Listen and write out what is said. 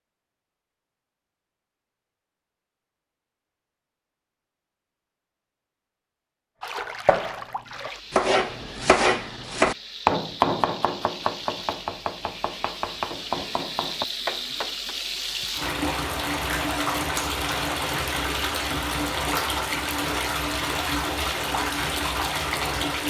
(no speech)